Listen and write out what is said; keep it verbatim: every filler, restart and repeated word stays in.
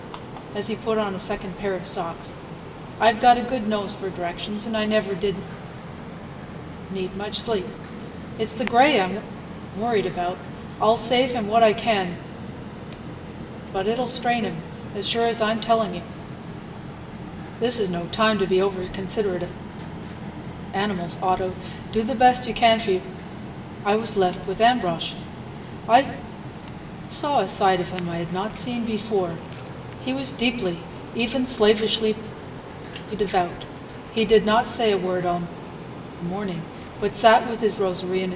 as he put on a second pair of socks. "I've got a good nose for directions, and I never did need much sleep. It's the Grey I'm worried about. I'll save him what I can, but it'll strain him, as sure as I'm telling you. This is no time to be over-considerate of animals, Otto. Do the best you can for you." I was left with Ambrosch. I saw a side of him I had not seen before. He was deeply, even slavishly devout. He did not say a word all morning, but sat with his rosary and